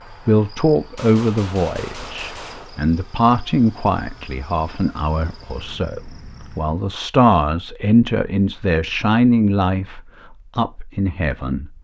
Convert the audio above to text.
We'll talk over the voyage, and departing quietly half an hour or so, while the stars enter into their shining life up in heaven,